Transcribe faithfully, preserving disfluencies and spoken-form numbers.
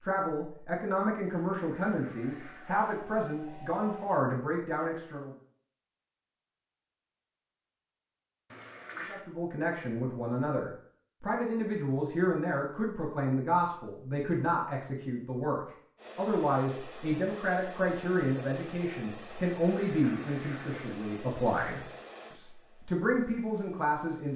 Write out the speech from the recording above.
travel, economic and commercial tendencies have at present gone far to break down external perceptible connection with one another. Private individuals here and there could proclaim the gospel, they could not execute the work. Otherwise, a democratic criterion of education can only be inconsistently applied. To bring peoples and classes into